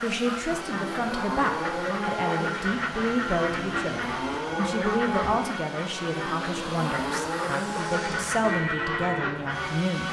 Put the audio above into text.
So she had twisted the front to the back, had added a deep blue bow to the trim, and she believed that altogether she had accomplished wonders. They could seldom be together in the afternoon.